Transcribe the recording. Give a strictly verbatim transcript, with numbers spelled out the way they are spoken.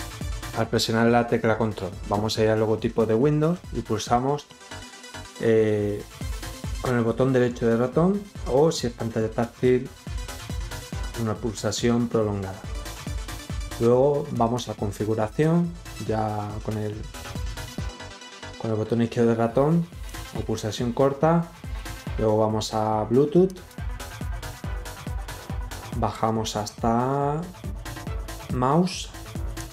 al presionar la tecla control. Vamos a ir al logotipo de Windows y pulsamos eh, con el botón derecho del ratón, o si es pantalla táctil, una pulsación prolongada. Luego vamos a configuración, ya con el, con el botón izquierdo del ratón o pulsación corta. Luego vamos a Bluetooth, bajamos hasta mouse